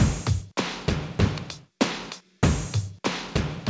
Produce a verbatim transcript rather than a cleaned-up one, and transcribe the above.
(no speech)